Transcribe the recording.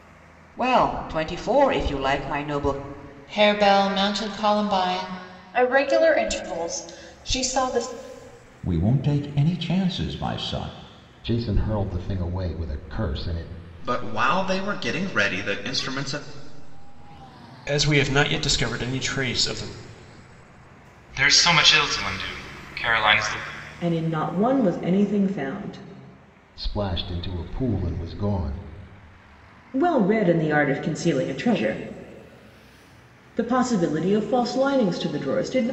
Well, 24 if you like, my noble. Harebell mounted Columbine. At regular intervals, she saw the... We won't take any chances, my son. Jason hurled the thing away with a curse, and it... But while they were getting ready, the instruments of... As we have not yet discovered any trace of them. There's so much ill to undo. Caroline is the... And in not one was anything found. Splashed into a pool and was gone. Well read in the art of concealing a treasure. The possibility of false linings to the drawers did not